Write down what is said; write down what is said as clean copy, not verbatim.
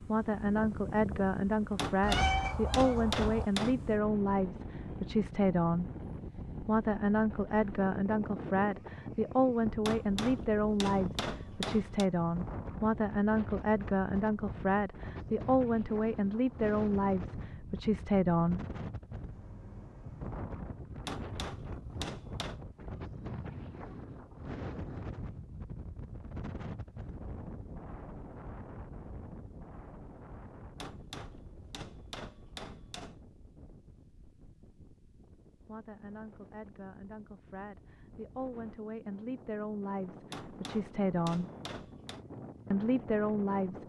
Mother and Uncle Edgar and Uncle Fred, they all went away and lived their own lives, but she stayed on. Mother and Uncle Edgar and Uncle Fred, they all went away and lived their own lives, but she stayed on. Mother and Uncle Edgar and Uncle Fred, they all went away and lived their own lives, but she stayed on. Mother and Uncle Edgar and Uncle Fred, they all went away and lived their own lives, but she stayed on. And lived their own lives,